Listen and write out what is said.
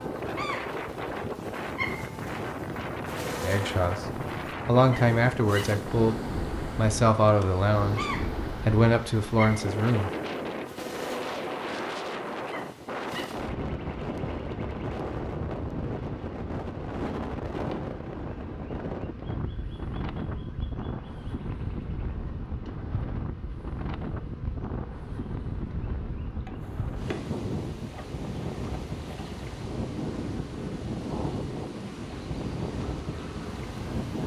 Eggshells. A long time afterwards, I pulled myself out of the lounge and went up to Florence's room.